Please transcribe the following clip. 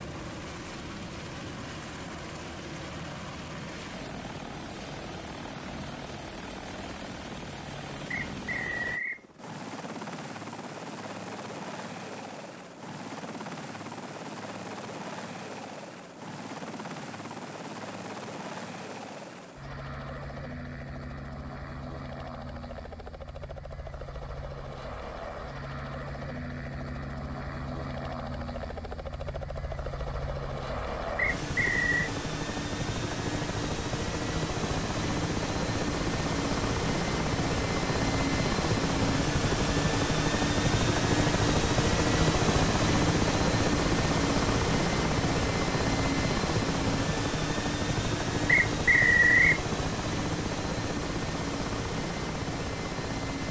(no speech)